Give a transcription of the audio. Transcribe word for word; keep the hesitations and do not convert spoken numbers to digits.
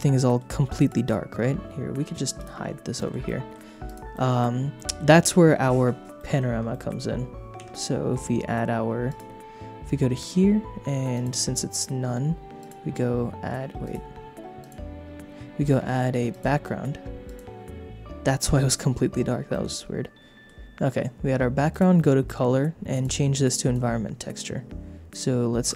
thing is all completely dark, right? Here, we could just hide this over here. Um, that's where our panorama comes in. So if we add our, if we go to here, and since it's none, we go add, wait, we go add a background. That's why it was completely dark. That was weird. Okay, we had our background, go to color, and change this to environment texture. So let's